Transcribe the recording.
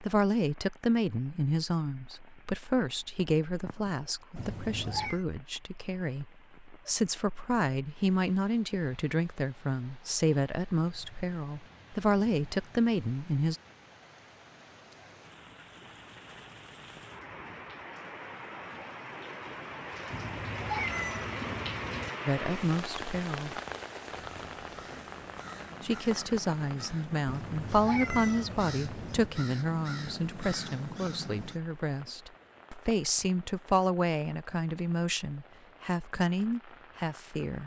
The varlet took the maiden in his arms, but first he gave her the flask with the precious brewage to carry, since for pride he might not endure to drink therefrom, save at utmost peril. The varlet took the maiden in his at utmost peril. She kissed his eyes and mouth, and falling upon his body, took him in her arms and pressed him closely to her breast. Her face seemed to fall away in a kind of emotion, half cunning, half fear.